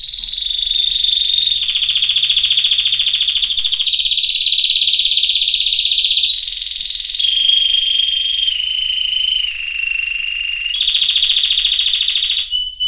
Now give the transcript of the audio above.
(no speech)